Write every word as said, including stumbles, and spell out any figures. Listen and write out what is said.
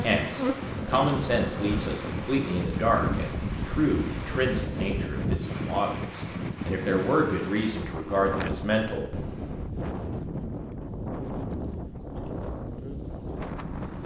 Hence, common sense leaves us completely in the dark as to the true intrinsic nature of physical objects, and if there were good reason to regard them as mental,